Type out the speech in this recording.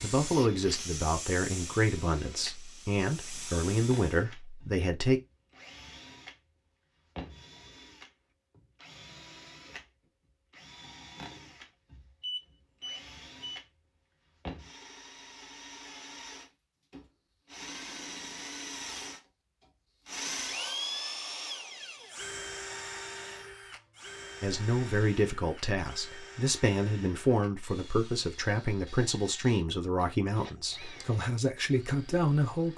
The buffalo existed about there in great abundance, and, early in the winter, they had taken as no very difficult task. This band had been formed for the purpose of trapping the principal streams of the Rocky Mountains. Cole has actually cut down a whole